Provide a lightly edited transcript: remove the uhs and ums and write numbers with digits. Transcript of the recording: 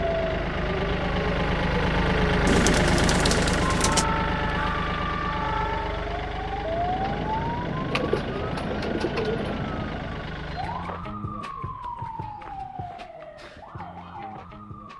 (no speech)